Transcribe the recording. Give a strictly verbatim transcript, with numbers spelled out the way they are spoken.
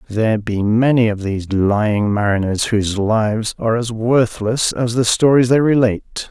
there be many of these lying mariners whose lives are as worthless as the stories they relate.